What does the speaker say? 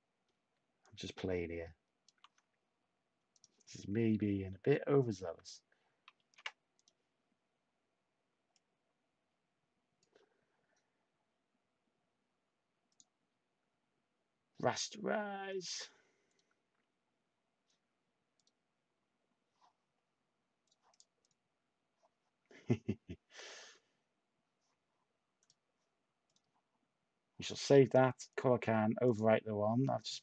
I'm just playing here. This is me being a bit overzealous. Rasterize. We shall save that. Color can overwrite the one I've just